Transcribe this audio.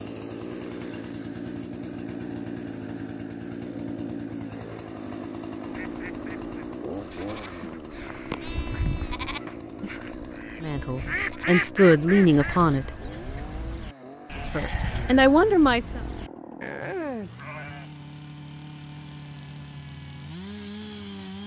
Mantle and stood leaning upon it. And I wonder myself.